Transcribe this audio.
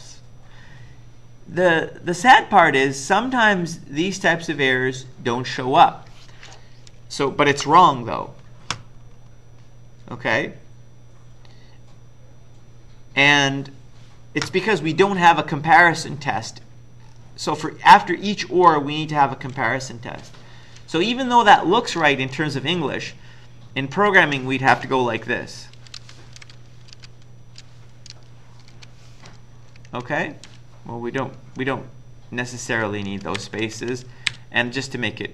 The sad part is sometimes these types of errors don't show up. But it's wrong though. Okay? And it's because we don't have a comparison test. So after each OR, we need to have a comparison test. So even though that looks right in terms of English, in programming we'd have to go like this. Okay? Well, we don't necessarily need those spaces, and just to make it